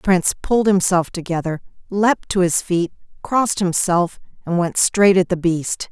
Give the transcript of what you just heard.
Prince pulled himself together, leapt to his feet, crossed himself, and went straight at the beast.